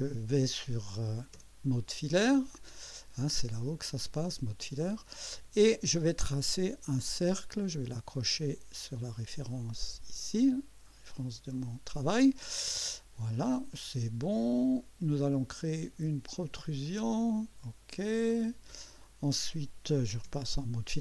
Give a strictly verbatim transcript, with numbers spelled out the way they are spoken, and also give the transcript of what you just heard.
Je vais sur euh, mode filaire, hein, c'est là-haut que ça se passe, mode filaire, et je vais tracer un cercle, je vais l'accrocher sur la référence ici, la référence de mon travail. Voilà, c'est bon. Nous allons créer une protrusion, ok. Ensuite, je repasse en mode filaire.